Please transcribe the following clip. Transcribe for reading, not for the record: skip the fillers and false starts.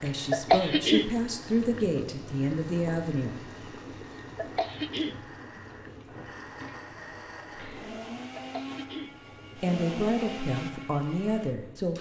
As she spoke, she passed through the gate at the end of the avenue. And a bridle path on the other, so